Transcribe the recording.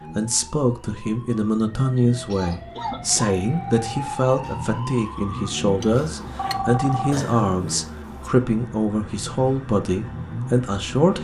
and spoke to him in a monotonous way, saying that he felt a fatigue in his shoulders and in his arms, creeping over his whole body, and assured